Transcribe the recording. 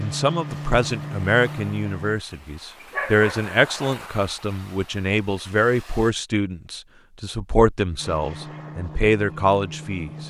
In some of the present American universities, there is an excellent custom which enables very poor students to support themselves and pay their college fees.